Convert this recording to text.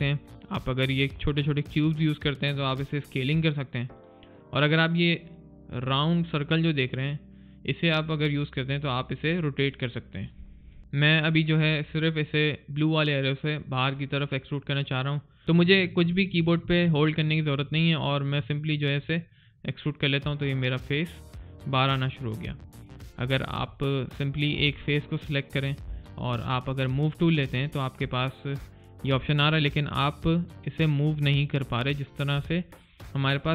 सकते हैं। आप अगर ये छोटे छोटे क्यूब्स यूज़ करते हैं तो आप इसे स्केलिंग कर सकते हैं। और अगर आप ये राउंड सर्कल जो देख रहे हैं इसे आप अगर यूज़ करते हैं तो आप इसे रोटेट कर सकते हैं। मैं अभी जो है सिर्फ इसे ब्लू वाले एरो से बाहर की तरफ एक्सट्रूड करना चाह रहा हूँ, तो मुझे कुछ भी कीबोर्ड पे होल्ड करने की ज़रूरत नहीं है और मैं सिंपली जो है इसे एक्सट्रूड कर लेता हूँ। तो ये मेरा फेस बाहर आना शुरू हो गया। अगर आप सिंपली एक फेस को सिलेक्ट करें और आप अगर मूव टूल लेते हैं तो आपके पास ये ऑप्शन आ रहा है, लेकिन आप इसे मूव नहीं कर पा रहे जिस तरह से हमारे पास